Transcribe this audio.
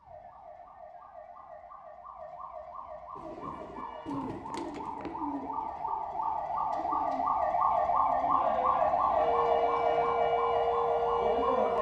(no speech)